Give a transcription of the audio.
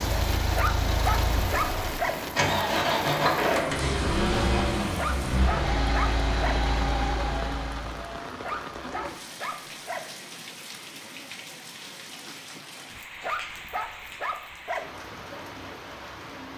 (no speech)